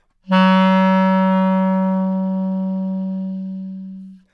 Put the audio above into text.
(no speech)